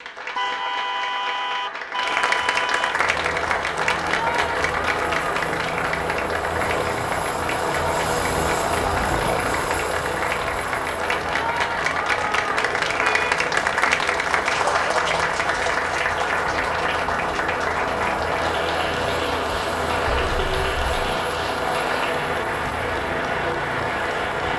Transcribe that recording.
(no speech)